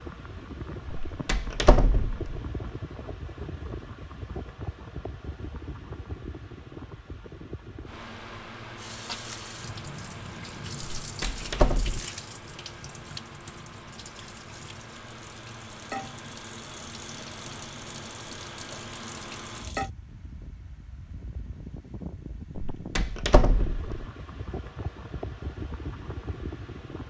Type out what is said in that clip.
(no speech)